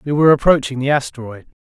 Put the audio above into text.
We were approaching the asteroid.